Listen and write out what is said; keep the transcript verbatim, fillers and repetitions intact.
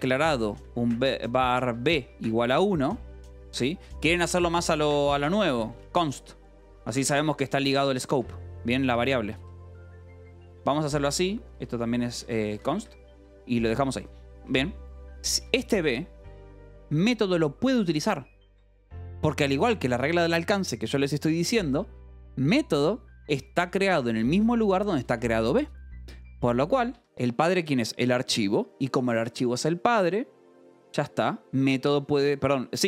declarado un b, var b igual a uno, ¿sí? Quieren hacerlo más a lo, a lo nuevo, const. Así sabemos que está ligado el scope, bien, la variable. Vamos a hacerlo así. Esto también es eh, const. Y lo dejamos ahí. Bien. Este b, método lo puede utilizar. Porque al igual que la regla del alcance que yo les estoy diciendo, método está creado en el mismo lugar donde está creado b. Por lo cual, el padre, ¿quién es? El archivo. Y como el archivo es el padre, ya está. Método puede... Perdón, sí.